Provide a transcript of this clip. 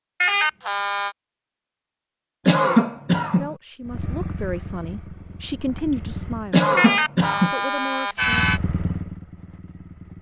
Felt she must look very funny, she continued to smile, but with a more expression.